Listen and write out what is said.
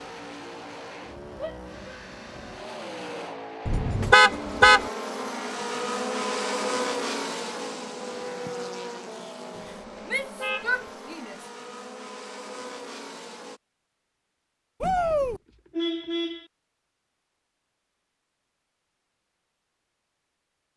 (no speech)